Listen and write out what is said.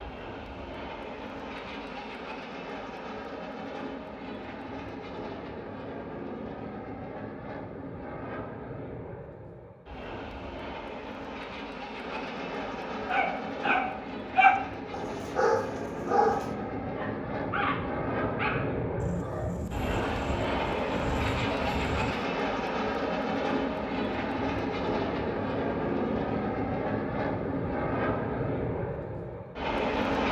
(no speech)